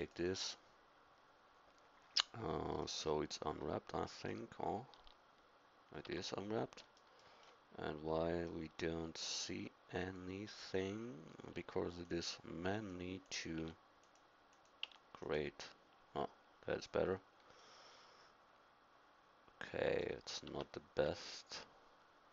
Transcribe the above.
Take this. So it's unwrapped, I think. Oh, it is unwrapped. And why we don't see anything? Because this man need to create. Oh, that's better. Okay, it's not the best.